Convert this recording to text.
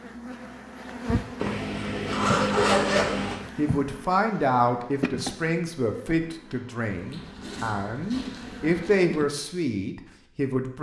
He would find out if the springs were fit to drink, and if they were sweet, he would